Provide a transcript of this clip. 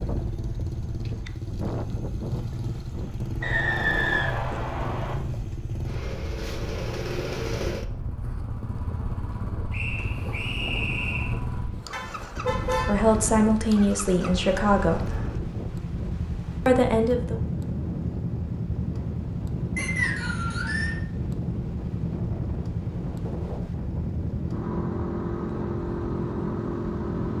Were held simultaneously in Chicago. For the end of the